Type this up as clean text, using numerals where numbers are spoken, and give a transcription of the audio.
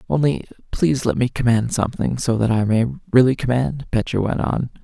Only, please let me command something so that I may really command, Petra went on.